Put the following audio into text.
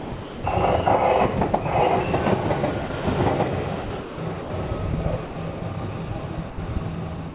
(no speech)